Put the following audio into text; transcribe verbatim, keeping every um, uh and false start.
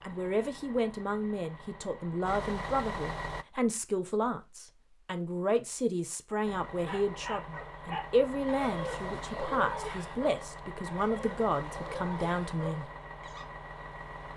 and wherever he went among men he taught them love and brotherhood and skilful arts. And great cities sprang up where he had trodden, and every land through which he passed was blessed because one of the gods had come down to men.